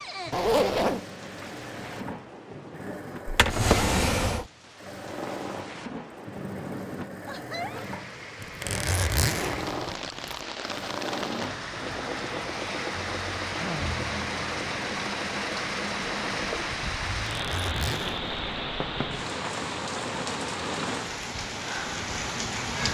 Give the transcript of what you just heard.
(no speech)